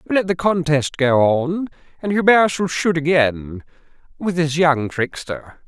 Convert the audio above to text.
Let the contest go on, and Hubert shall shoot again, with this young trickster.